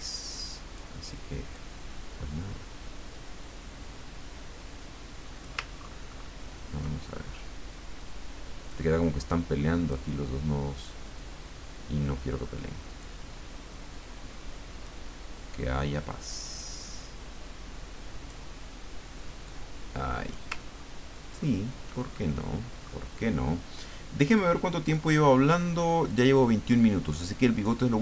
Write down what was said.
Así que pues nada, vamos a ver. Te queda como que están peleando aquí los dos nodos y no quiero que peleen, que haya paz. Ay, sí, ¿por qué no? ¿Por qué no? Déjenme ver cuánto tiempo llevo hablando. Ya llevo 21 minutos, así que el bigote es lo